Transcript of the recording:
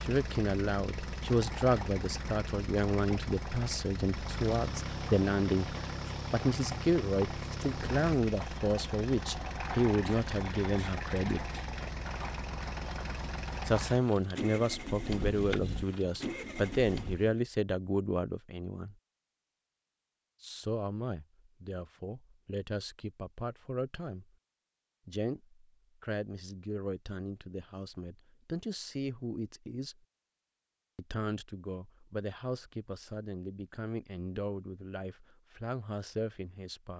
Shrieking aloud, she was dragged by the startled young man into the passage and towards the landing, but Mrs. Gilroy still clung with a force for which he would not have given her credit. Sir Simon had never spoken very well of Julius, but then he rarely said a good word of anyone. "So am I. Therefore, let us keep apart for a time." "Jane," cried Mrs. Gilroy, turning to the housemaid, "don't you see who it is?" She turned to go, but the housekeeper, suddenly becoming endowed with life, flung herself in his path.